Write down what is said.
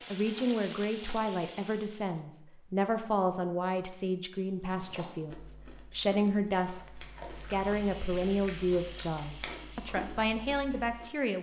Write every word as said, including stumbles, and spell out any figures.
a region where grey twilight ever descends, never falls on wide sage-green pasture fields, shedding her dusk, scattering a perennial dew of stars. By inhaling the bacteria